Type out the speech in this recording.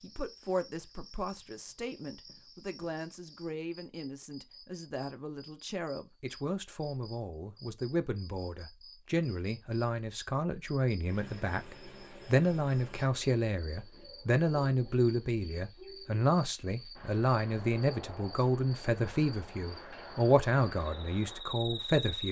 He put forth this preposterous statement with a glance as grave and innocent as that of a little cherub. Its worst form of all was the ribbon border, generally a line of scarlet geranium at the back, then a line of calceolaria, then a line of blue lobelia, and lastly a line of the inevitable golden feather feverfew, or what our gardener used to call featherfew.